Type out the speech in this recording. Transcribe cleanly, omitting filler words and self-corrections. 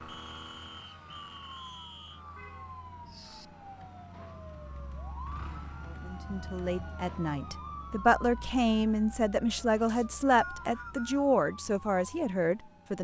Until late at night. The butler came and said that Miss Schlegel had slept at the George, so far as he had heard, for the